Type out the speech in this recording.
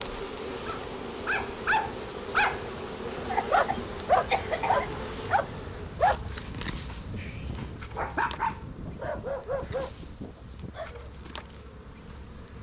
(no speech)